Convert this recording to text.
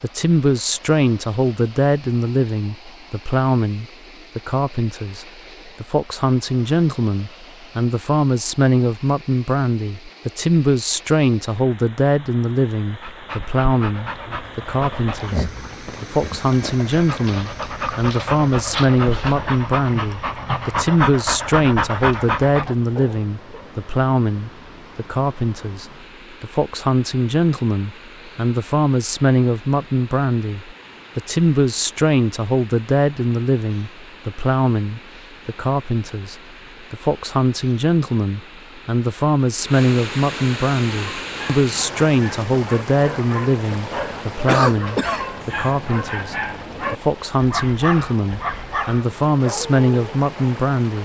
The timbers strain to hold the dead and the living, the ploughmen, the carpenters, the fox-hunting gentlemen, and the farmers smelling of mutton brandy. The timbers strain to hold the dead and the living, the ploughmen, the carpenters, the fox-hunting gentlemen, and the farmers smelling of mutton brandy. The timbers strain to hold the dead and the living, the ploughmen, the carpenters, the fox-hunting gentlemen, and the farmers smelling of mutton brandy. The timbers strain to hold the dead and the living, the ploughmen, the carpenters, the fox-hunting gentlemen, and the farmers smelling of mutton brandy. The timbers strain to hold the dead and the living, the ploughmen, the carpenters, the fox-hunting gentlemen, and the farmers smelling of mutton brandy.